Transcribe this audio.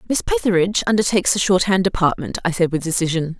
"Miss Petheridge undertakes the shorthand department," I said with decision.